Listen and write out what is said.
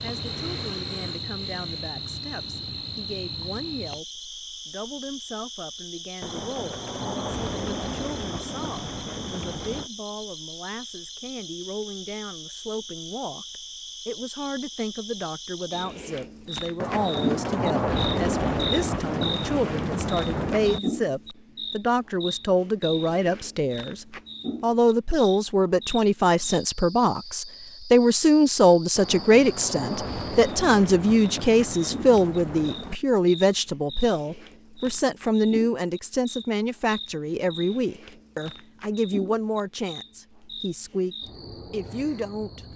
As the children began to come down the back steps, he gave one yelp, doubled himself up, and began to roll, so that what the children saw was a big ball of molasses candy rolling down the sloping walk. It was hard to think of the doctor without Zip, as they were always together. As by this time the children had started to bathe Zip, the doctor was told to go right upstairs. Although the pills were but 25 cents per box, they were soon sold to such a great extent that tons of huge cases filled with the purely vegetable pill were sent from the new and extensive manufactory every week. "I give you one more chance," he squeaked. "If you don't..."